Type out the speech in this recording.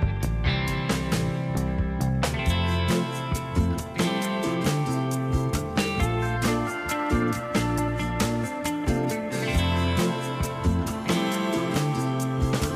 (no speech)